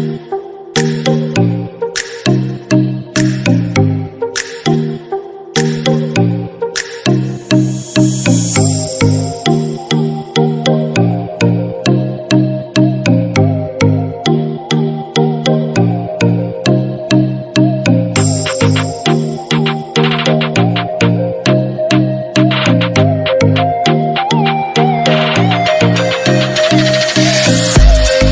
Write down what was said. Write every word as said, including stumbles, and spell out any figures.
(no speech)